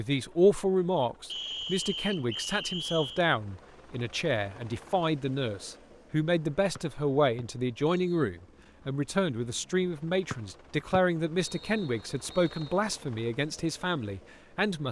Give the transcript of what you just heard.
With these awful remarks, Mr. Kenwigs sat himself down in a chair and defied the nurse, who made the best of her way into the adjoining room and returned with a stream of matrons declaring that Mr. Kenwigs had spoken blasphemy against his family and